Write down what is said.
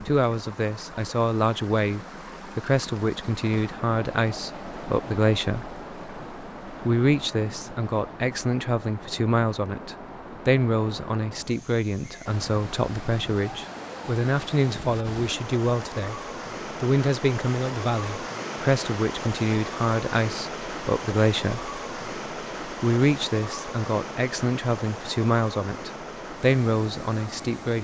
2 hours of this I saw a larger wave, the crest of which continued hard ice up the glacier. We reached this and got excellent travelling for 2 miles on it, then rose on a steep gradient and so topped the pressure ridge. With an afternoon to follow we should do well today. The wind has been coming up the valley, the crest of which continued hard ice up the glacier. We reached this and got excellent travelling for 2 miles on it, then rose on a steep gradient.